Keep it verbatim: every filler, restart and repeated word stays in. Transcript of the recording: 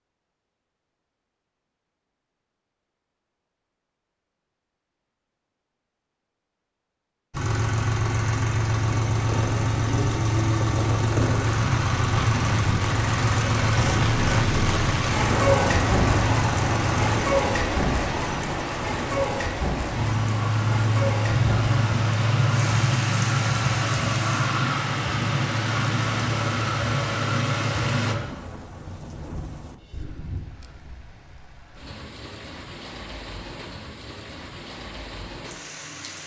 (no speech)